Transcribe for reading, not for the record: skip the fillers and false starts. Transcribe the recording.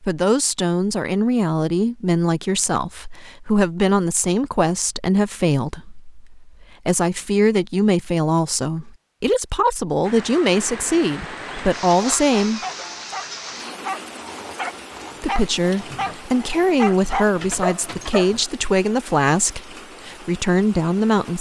For those stones are in reality men like yourself, who have been on the same quest and have failed. As I fear that you may fail also. It is possible that you may succeed, but all the same, the pitcher, and carrying with her besides the cage, the twig, and the flask, return down the mountain